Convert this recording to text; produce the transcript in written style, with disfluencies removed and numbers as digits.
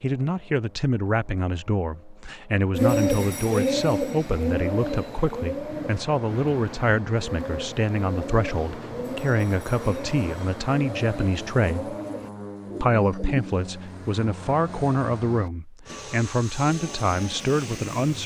He did not hear the timid rapping on his door, and it was not until the door itself opened that he looked up quickly and saw the little retired dressmaker standing on the threshold, carrying a cup of tea on a tiny Japanese tray. A pile of pamphlets was in a far corner of the room, and from time to time stirred with an uncertain